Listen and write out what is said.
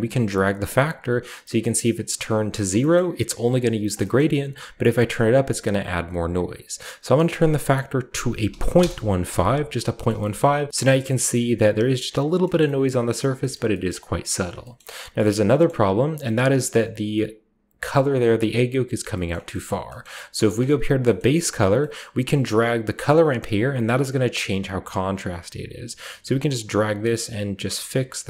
We can drag the factor so you can see if it's turned to 0, it's only going to use the gradient, but if I turn it up, it's going to add more noise. So I'm going to turn the factor to a 0.15, just a 0.15. So now you can see that there is just a little bit of noise on the surface, but it is quite subtle. Now there's another problem, and that is that the color there, the egg yolk, is coming out too far. So if we go up here to the base color, we can drag the color ramp here, and that is going to change how contrasty it is. So we can just drag this and just fix